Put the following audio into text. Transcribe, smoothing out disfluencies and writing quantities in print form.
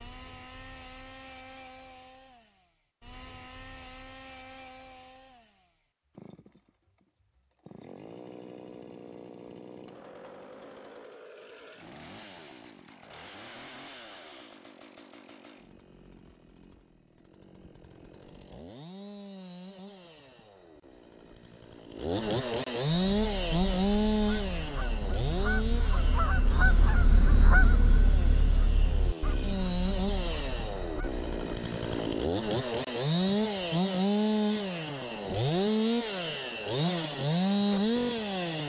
(no speech)